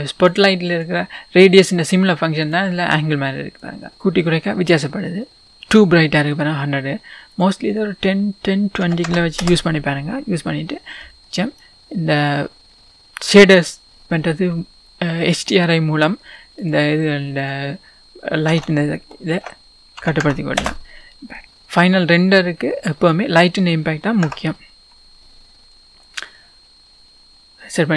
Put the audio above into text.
ஸ்பாட்லைட்டில் இருக்கிற ரேடியஸின் similar function தான் இதில் ஆங்கிள் மாதிரி இருக்கிறாங்க. கூட்டி குறைக்க வித்தியாசப்படுது. டூ பிரைட்டாக இருக்குது பாருங்கள் 100. மோஸ்ட்லி இதை ஒரு 10-20 வச்சு யூஸ் பண்ணி பாருங்க. யூஸ் பண்ணிவிட்டு இந்த ஷேடர்ஸ் பண்ணுறது HDRI மூலம் இந்த இந்த லைட் இதை கட்டுப்படுத்தி கொள்ளலாம். ஃபைனல் ரெண்டருக்கு எப்போவுமே லைட்டின் இம்பேக்ட் தான் முக்கியம். சரி.